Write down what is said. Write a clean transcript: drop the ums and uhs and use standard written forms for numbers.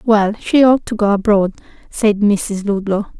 "Well, she ought to go abroad," said Mrs. Ludlow.